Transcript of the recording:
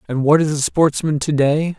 And what is a sportsman today?